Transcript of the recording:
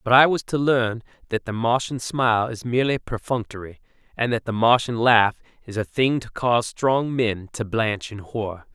But I was to learn that the Martian smile is merely perfunctory, and that the Martian laugh is a thing to cause strong men to blanch in horror.